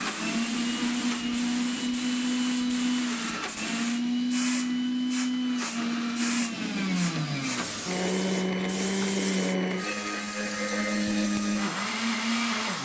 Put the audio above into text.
(no speech)